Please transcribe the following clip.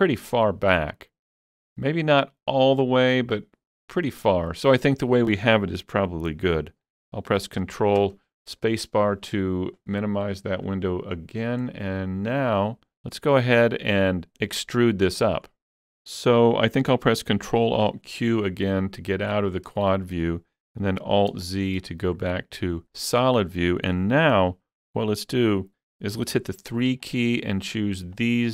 pretty far back. Maybe not all the way, but pretty far. So I think the way we have it is probably good. I'll press Control Spacebar to minimize that window again. And now let's go ahead and extrude this up. So I think I'll press Control Alt Q again to get out of the quad view, and then Alt Z to go back to solid view. And now what let's do is let's hit the 3 key and choose these